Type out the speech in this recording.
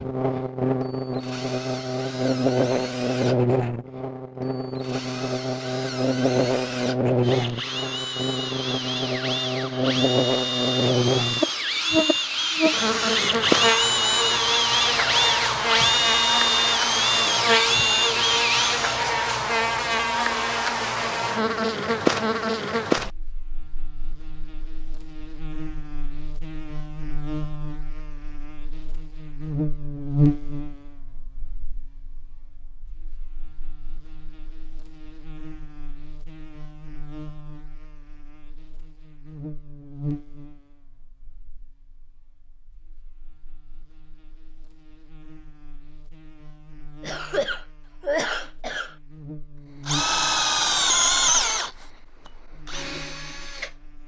(no speech)